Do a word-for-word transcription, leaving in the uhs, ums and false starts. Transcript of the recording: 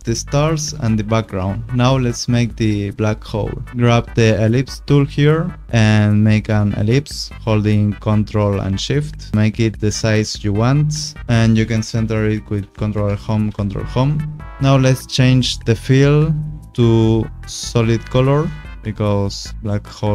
the stars and the background. Now let's make the black hole. Grab the ellipse tool here and make an ellipse holding Control and Shift. Make it the size you want and you can center it with Control Home, Control Home. Now let's change the fill to solid color because black hole